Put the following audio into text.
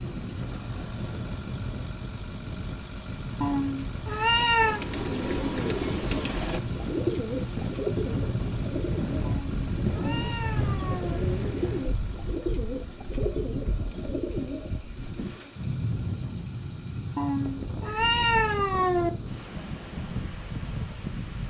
(no speech)